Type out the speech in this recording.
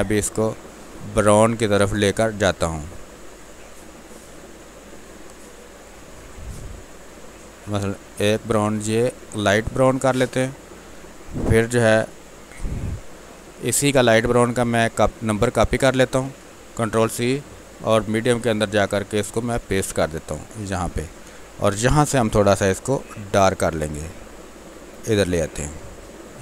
अभी इसको ब्राउन की तरफ लेकर जाता हूँ। मतलब एक ब्राउन ये लाइट ब्राउन कर लेते हैं, फिर जो है इसी का लाइट ब्राउन का मैं नंबर कॉपी कर लेता हूँ, Ctrl+C, और मीडियम के अंदर जा कर के इसको मैं पेस्ट कर देता हूँ यहाँ पे, और यहाँ से हम थोड़ा सा इसको डार्क कर लेंगे, इधर ले आते हैं।